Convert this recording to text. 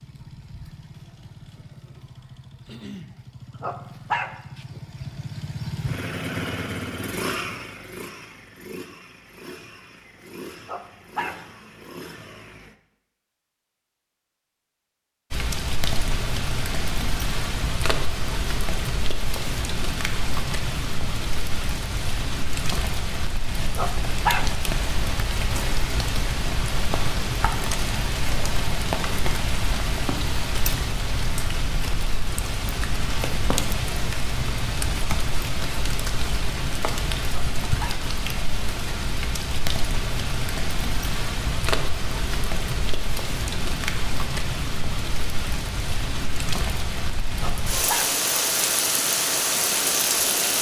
(no speech)